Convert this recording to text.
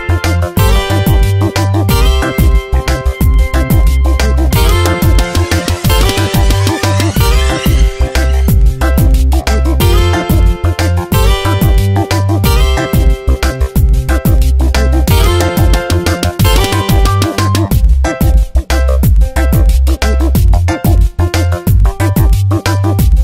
(no speech)